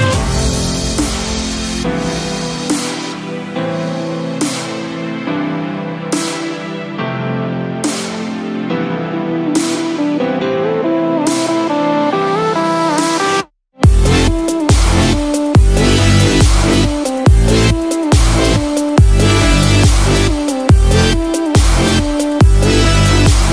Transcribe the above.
(no speech)